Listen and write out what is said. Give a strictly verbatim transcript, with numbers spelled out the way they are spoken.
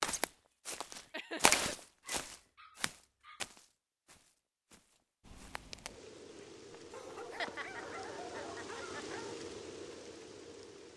(no speech)